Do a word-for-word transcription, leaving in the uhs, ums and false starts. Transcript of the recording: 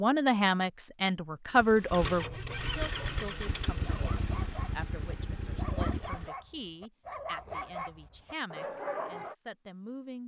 one of the hammocks and were covered over with silk quilted comforters, after which Mister Split turned a key at the end of each hammock and set them moving